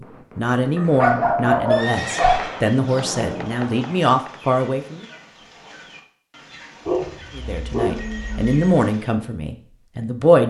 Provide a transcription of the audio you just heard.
Not any more, not any less. Then the horse said, now lead me off, far away from you there tonight, and in the morning come for me. And the boy